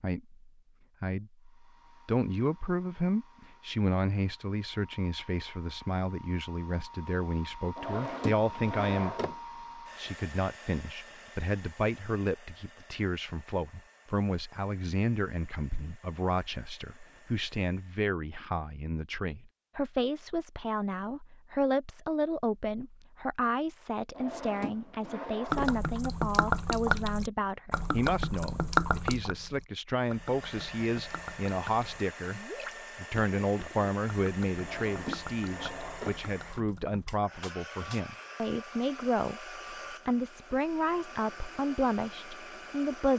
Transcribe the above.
I don't you approve of him?" she went on hastily, searching his face for the smile that usually rested there when he spoke to her. "They all think I am..." She could not finish, but had to bite her lip to keep the tears from flowing. The firm was Alexander & Company of Rochester, who stand very high in the trade. Her face was pale now, her lips a little open, her eyes set and staring as if they saw nothing of all that was round about her. "He must know, if he's as slick as tryin' folks as he is in a hoss dicker," returned an old farmer who had made a trade of steeds which had proved unprofitable for him. "Trade may grow, and the spring rise up unblemished from the bosom